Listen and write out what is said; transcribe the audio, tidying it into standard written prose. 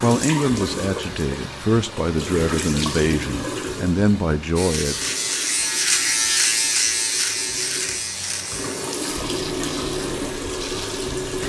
While England was agitated, first by the dread of an invasion, and then by joy at